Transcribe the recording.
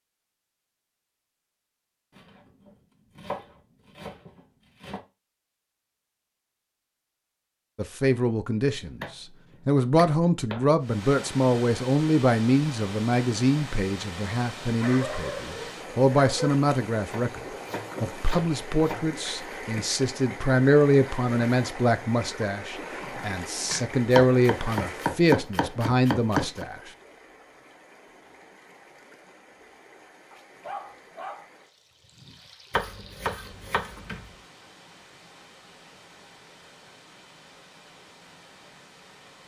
The favorable conditions. It was brought home to Grubb and Bert Smallways only by means of the magazine page of the halfpenny newspaper, or by cinematograph record of published portraits insisted primarily upon an immense black mustache and secondarily upon a fierceness behind the mustache.